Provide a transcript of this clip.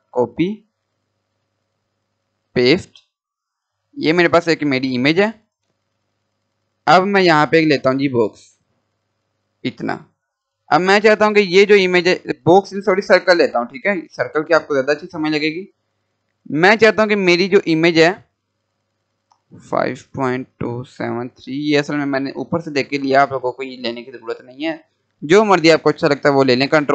Copy paste. ये मेरे पास एक मेरी इमेज है। अब मैं यहाँ पे लेता हूँ जी बॉक्स, इतना। अब मैं चाहता हूँ कि ये जो इमेज है, बॉक्स सॉरी सर्कल लेता हूँ, ठीक है, सर्कल की आपको ज़्यादा अच्छी समझ लगेगी। मैं चाहता हूँ कि मेरी जो इमेज है 5.273, ये असल में मैंने ऊपर से देख के लिया, आप लोगों को ये लेने की ज़रूरत नहीं है, जो मर्जी आपको अच्छा लगता है वो ले लें। कंट्रोल